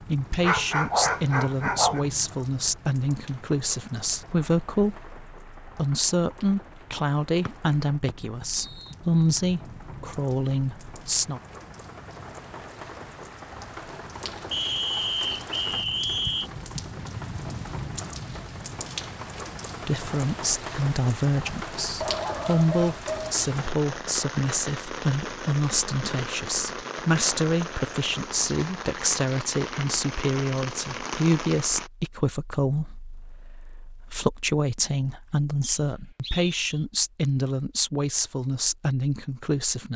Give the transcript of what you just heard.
impatience, indolence, wastefulness and inconclusiveness. Equivocal, uncertain, cloudy and ambiguous. Clumsy, crawling, snot. Difference and divergence. Humble, simple, submissive and unostentatious. Mastery, proficiency, dexterity and superiority. Dubious, equivocal, fluctuating and uncertain. Impatience, indolence, wastefulness and inconclusiveness.